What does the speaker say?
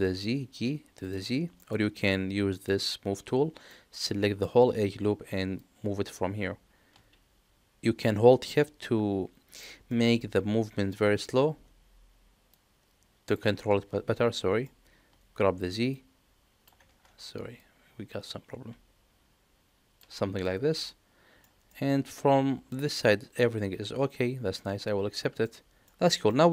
the Z key, to the Z, or you can use this move tool, select the whole edge loop and move it from here. You can hold shift to make the movement very slow, to control it better. Sorry, grab the Z. Sorry, we got some problem. Something like this. And from this side everything is okay. That's nice. I will accept it. That's cool. Now